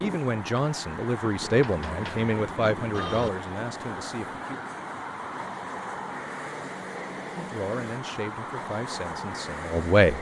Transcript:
Even when Johnson, the livery stableman, came in with $500 and asked him to see if the cube drawer and then shaved him for 5 cents in the same old way.